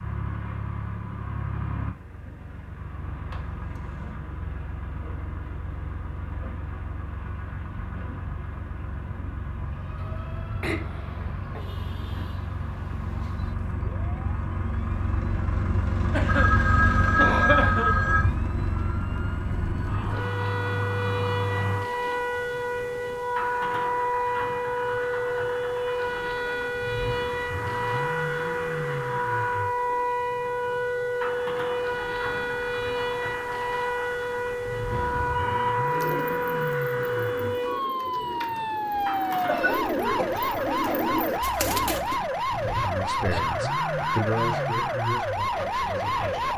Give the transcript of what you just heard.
Experience. The girls